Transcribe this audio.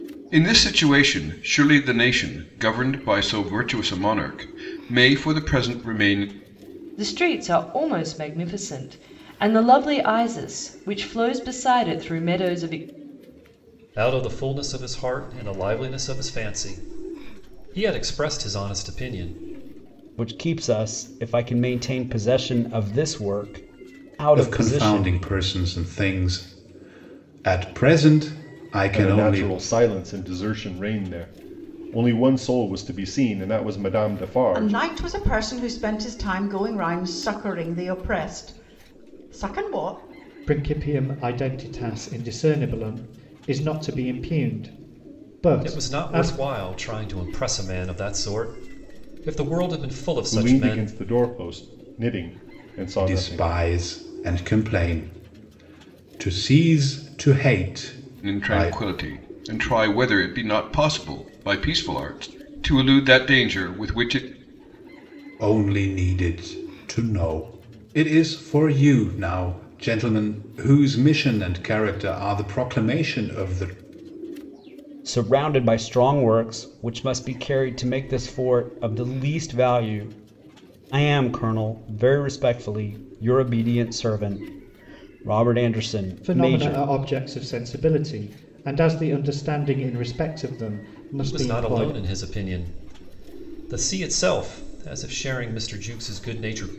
In this situation, surely the nation, governed by so virtuous a monarch, may for the present remain. The streets are almost magnificent, and the lovely Isis, which flows beside it through meadows of... Out of the fullness of his heart and the liveliness of his fancy, he had expressed his honest opinion. Which keeps us, if I can maintain possession of this work, out of confounding persons and things. At present, I can only... natural silence and desertion reigned there. Only one soul was to be seen, and that was Madame Defarge. A knight was a person who spent his time going round succouring the oppressed. Succouring what? Principium identitas indiscernibilum is not to be impugned. But it was not worthwhile trying to impress a man of that sort. If the world had been full of such men... Who leaned against the doorpost, knitting, and saw nothing. Despise and complain. To seize, to hate... in tranquillity, and try whether it be not possible, by peaceful arts, to elude that danger with which it only needed to know. It is for you now, gentlemen, whose mission and character are the proclamation of the... Surrounded by strong works, which must be carried to make this fort of the least value, I am, Colonel, very respectfully, your obedient servant, Robert Anderson, Phenomena Major. Are objects of sensibility, and as the understanding in respect of them must be... He was not alone in his opinion. The sea itself, as if sharing Mr. Jukes's good nature...